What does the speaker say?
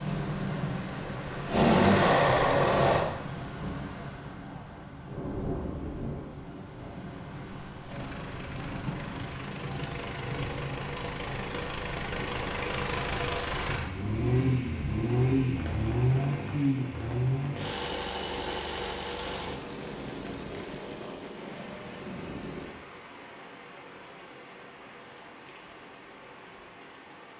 (no speech)